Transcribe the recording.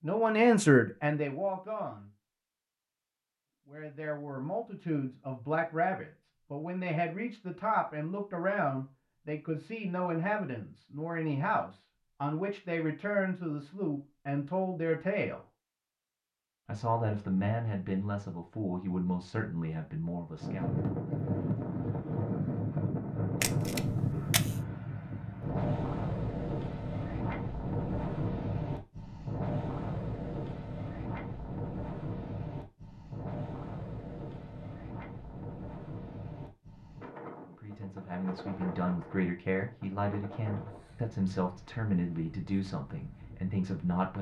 No one answered, and they walked on, where there were multitudes of black rabbits. But when they had reached the top and looked around, they could see no inhabitants, nor any house, on which they returned to the sloop and told their tale. I saw that if the man had been less of a fool, he would most certainly have been more of a scoundrel. Of having the sweeping done with greater care, he lighted a candle, sets himself determinedly to do something, and thinks of naught but